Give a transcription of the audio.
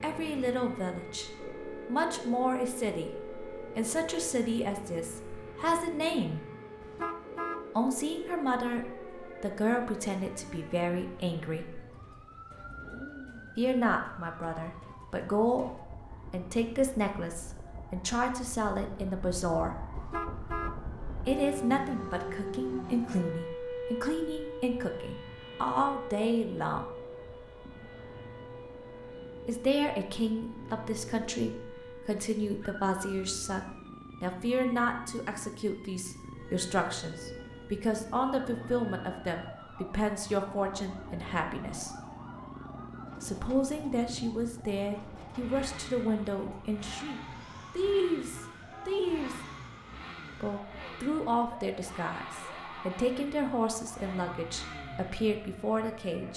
every little village, much more a city, and such a city as this has a name. On seeing her mother, the girl pretended to be very angry. Fear not, my brother, but go and take this necklace and try to sell it in the bazaar. It is nothing but cooking and cleaning, and cleaning and cooking, all day long. Is there a king of this country? Continued the vazier's son. Now fear not to execute these instructions, because on the fulfillment of them depends your fortune and happiness. Supposing that she was dead, he rushed to the window and shrieked, "Thieves! Thieves!" Both threw off their disguise, and taking their horses and luggage, appeared before the cage.